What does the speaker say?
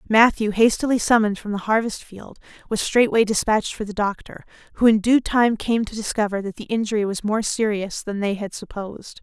Matthew, hastily summoned from the harvest field, was straightway dispatched for the doctor, who in due time came to discover that the injury was more serious than they had supposed.